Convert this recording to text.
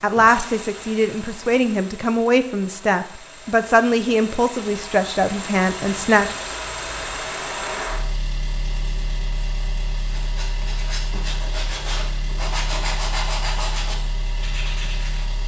At last they succeeded in persuading him to come away from the step, but suddenly he impulsively stretched out his hand and snatched